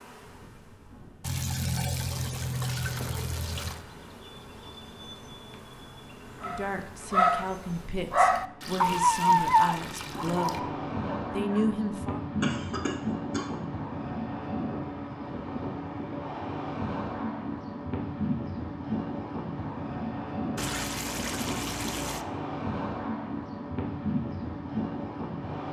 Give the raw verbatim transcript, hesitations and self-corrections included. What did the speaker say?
Dark, sin-calcing pits where his somber eyes glowed. They knew him far.